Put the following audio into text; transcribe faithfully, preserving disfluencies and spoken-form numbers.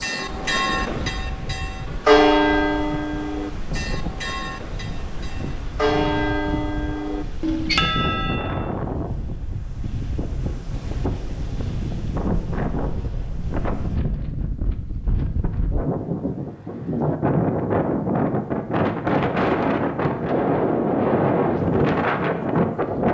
(no speech)